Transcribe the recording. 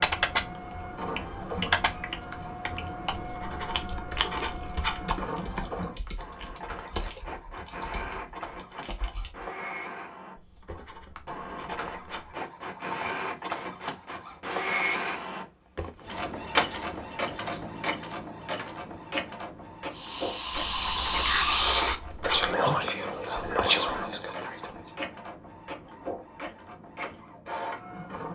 (no speech)